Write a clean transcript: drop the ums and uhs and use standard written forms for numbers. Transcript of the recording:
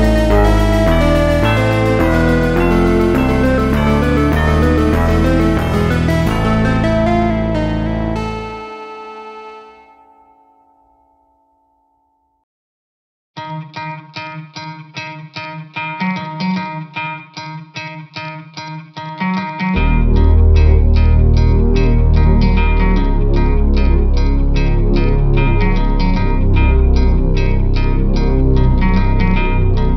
(no speech)